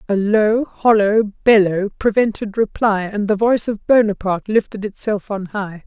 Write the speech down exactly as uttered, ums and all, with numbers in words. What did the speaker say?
A low, hollow bellow prevented reply, and the voice of Bonaparte lifted itself on high.